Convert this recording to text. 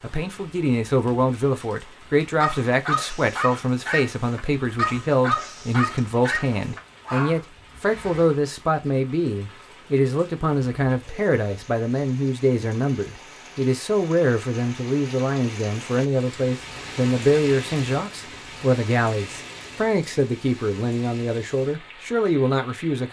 A painful giddiness overwhelmed Villefort. Great drops of acrid sweat fell from his face upon the papers which he held in his convulsed hand. And yet, frightful though this spot may be, it is looked upon as a kind of paradise by the men whose days are numbered. It is so rare for them to leave the lion's den for any other place than the Barrier Saint-Jacques or the galleys. "Frank," said the keeper, leaning on the other's shoulder, "surely you will not refuse a